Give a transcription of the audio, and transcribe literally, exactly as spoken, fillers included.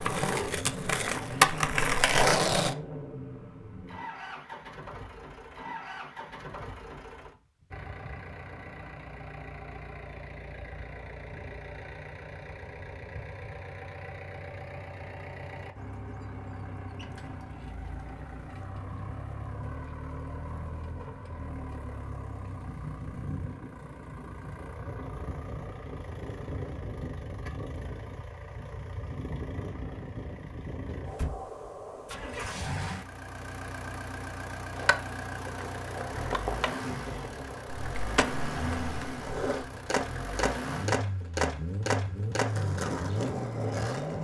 (no speech)